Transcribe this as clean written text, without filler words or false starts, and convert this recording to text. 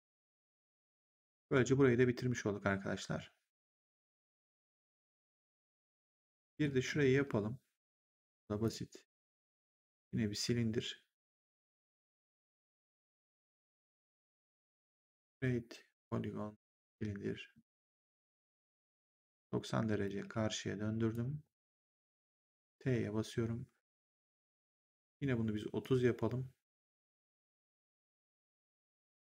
Böylece burayı da bitirmiş olduk arkadaşlar. Bir de şurayı yapalım. Bu da basit. Yine bir silindir. Create Polygon silindir. 90 derece karşıya döndürdüm. T'ye basıyorum. Yine bunu biz 30 yapalım.